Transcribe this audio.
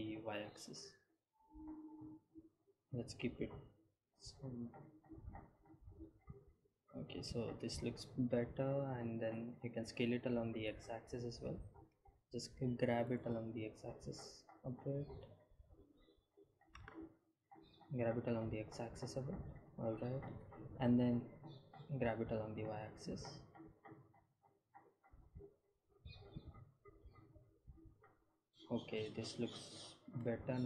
the y-axis. Let's keep it okay, so this looks better, and then you can scale it along the x-axis as well. Just grab it along the x-axis a bit. Grab it along the x-axis a bit. Alright, and then grab it along the y-axis. Okay, this looks better